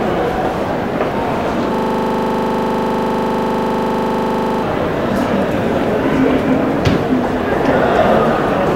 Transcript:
(no speech)